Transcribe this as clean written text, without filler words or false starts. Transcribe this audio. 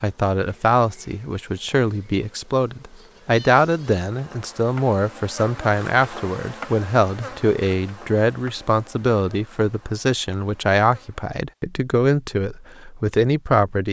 I thought it a fallacy which would surely be exploded. I doubted then, and still more for some time afterward, when held to a dread responsibility for the position which I occupied. To go into it with any propriety